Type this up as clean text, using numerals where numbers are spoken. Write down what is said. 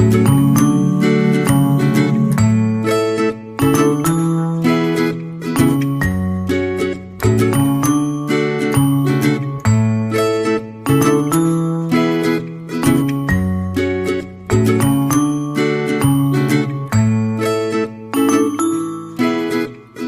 (no speech)